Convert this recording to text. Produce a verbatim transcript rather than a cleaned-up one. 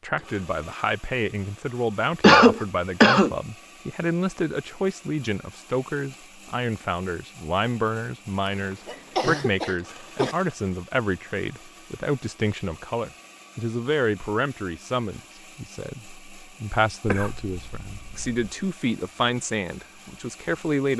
Attracted by the high pay and considerable bounty offered by the gun club, he had enlisted a choice legion of stokers, iron founders, lime burners, miners, brickmakers, and artisans of every trade, without distinction of color. "It is a very peremptory summons," he said, and passed the note to his friend. Exceeded two feet of fine sand, which was carefully laid